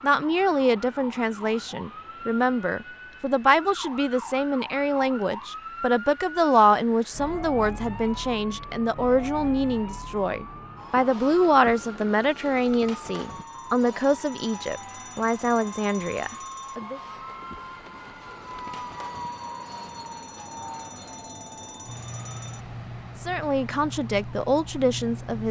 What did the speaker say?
not merely a different translation. Remember, for the Bible should be the same in every language, but a book of the law in which some of the words had been changed and the original meaning destroyed. By the blue waters of the Mediterranean Sea, on the coast of Egypt, lies Alexandria. Certainly contradict the old traditions of